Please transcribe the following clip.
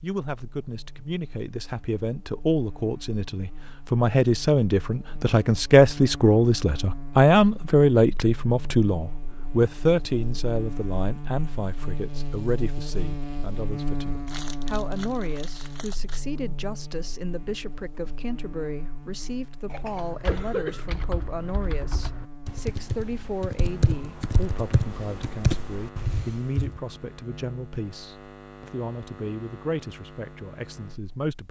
You will have the goodness to communicate this happy event to all the courts in Italy, for my head is so indifferent that I can scarcely scrawl this letter. I am very lately from off Toulon, where 13 sail of the line and 5 frigates are ready for sea, and others for Toulon. How Honorius, who succeeded Justus in the bishopric of Canterbury, received the pall and letters from Pope Honorius, 634 A.D. All public and private accounts agree in the immediate prospect of a general peace. I have the honour to be, with the greatest respect, Your Excellency's most